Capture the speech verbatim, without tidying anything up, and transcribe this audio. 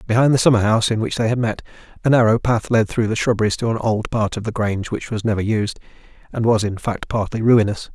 Behind the summer house in which they had met, a narrow path led through the shrubberies to an old part of the grange which was never used, and was in fact partly ruinous.